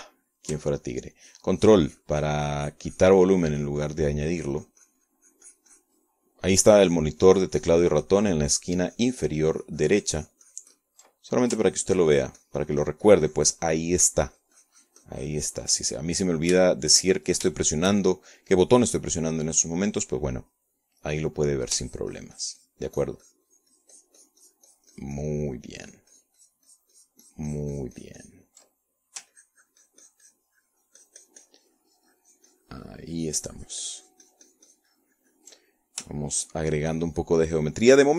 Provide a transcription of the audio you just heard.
¿Quién fuera tigre? Control para quitar volumen en lugar de añadirlo. Ahí está el monitor de teclado y ratón en la esquina inferior derecha. Solamente para que usted lo vea, para que lo recuerde, pues ahí está. Ahí está. Si a mí se me olvida decir qué estoy presionando, qué botón estoy presionando en estos momentos, pues bueno, ahí lo puede ver sin problemas. ¿De acuerdo? Muy bien. Muy bien. Ahí estamos. Vamos agregando un poco de geometría de momento.